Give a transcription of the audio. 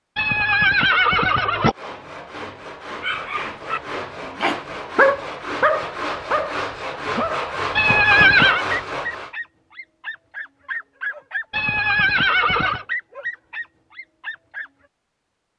(no speech)